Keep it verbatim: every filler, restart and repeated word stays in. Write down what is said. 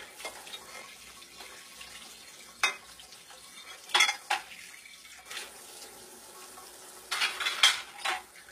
(no speech)